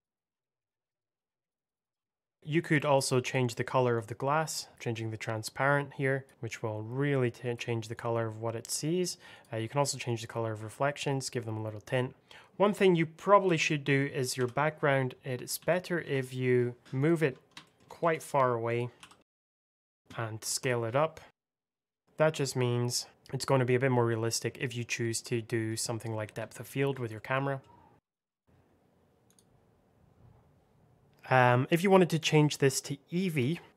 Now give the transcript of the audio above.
You could also change the color of the glass, changing the transparent here, which will really change the color of what it sees. You can also change the color of reflections, give them a little tint. One thing you probably should do is your background, it's better if you move it quite far away and scale it up. That just means it's going to be a bit more realistic if you choose to do something like depth of field with your camera. If you wanted to change this to Eevee,